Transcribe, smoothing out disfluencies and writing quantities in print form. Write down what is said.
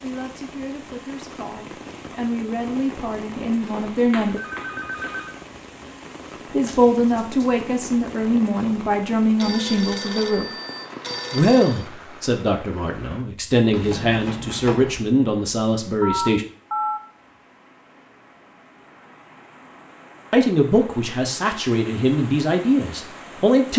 We loved to hear the Flickers call, and we readily pardoned any one of their number. Is bold enough to wake us in the early morning by drumming on the shingles of the roof. "Well," said Dr. Martineau, extending his hand to Sir Richmond on the Salisbury station, "writing a book which has saturated him in these ideas. Only